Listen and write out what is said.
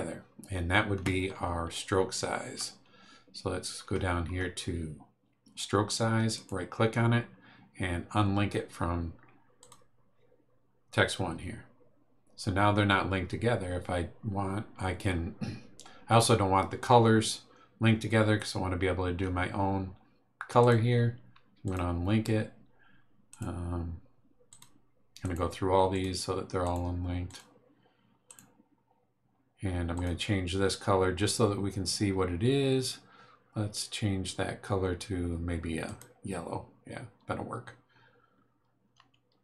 and that would be our stroke size. So let's go down here to stroke size, right click on it, and unlink it from text 1 here. So now they're not linked together. If I want, I also don't want the colors linked together because I want to be able to do my own color here. I'm going to unlink it. I'm going to go through all these so that they're all unlinked. And I'm going to change this color just so that we can see what it is. Let's change that color to maybe a yellow. Yeah, that'll work.